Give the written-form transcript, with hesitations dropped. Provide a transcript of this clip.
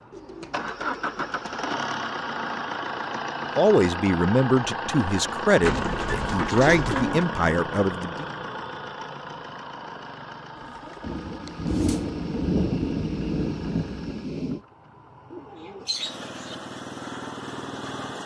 Always be remembered to his credit that he dragged the Empire out of the deep.